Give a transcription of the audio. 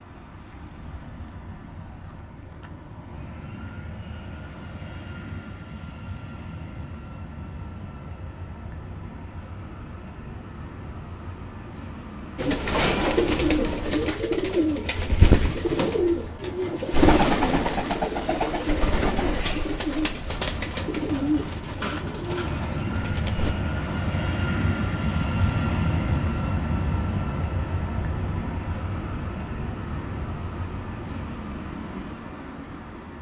(no speech)